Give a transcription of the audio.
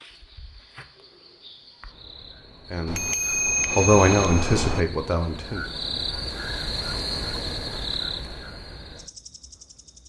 And although I now anticipate what thou intendest,